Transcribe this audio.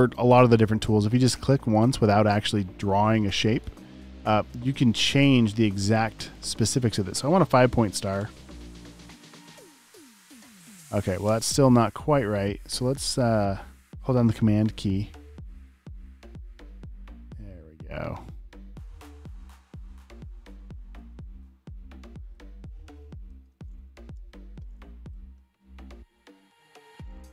a lot of the different tools, if you just click once without actually drawing a shape, you can change the exact specifics of this. So I want a 5-point star. Okay, well that's still not quite right. So let's hold down the command key. There we go.